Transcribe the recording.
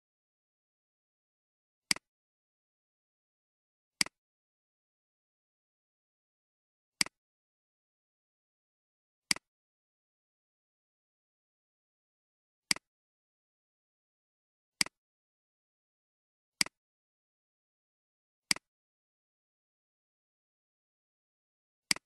(no speech)